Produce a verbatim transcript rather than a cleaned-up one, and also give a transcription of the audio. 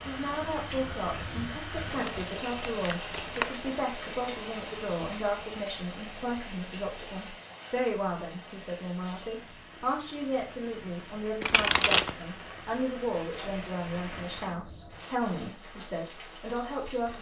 It was now about two o'clock, and Cuthbert fancied that after all it would be best to boldly ring at the door and ask admission, in spite of Missus Octagon. "Very well, then," he said more mildly. "Ask Juliet to meet me on the other side of the Duxton, under the wall which runs round the unfinished house. Tell me," he said, "and I'll help you out of